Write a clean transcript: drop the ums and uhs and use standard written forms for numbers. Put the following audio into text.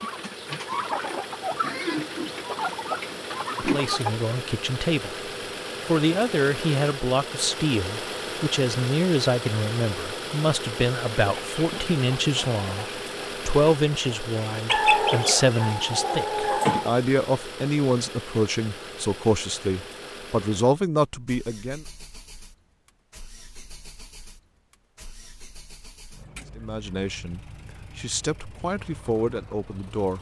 placing it on a kitchen table. For the other, he had a block of steel, which, as near as I can remember, must have been about 14 inches long, 12 inches wide, and 7 inches thick. The idea of anyone's approaching so cautiously, but resolving not to be again imagination, she stepped quietly forward and opened the door.